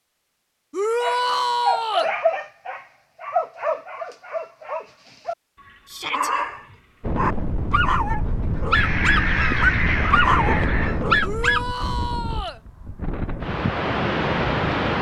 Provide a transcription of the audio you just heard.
Shit!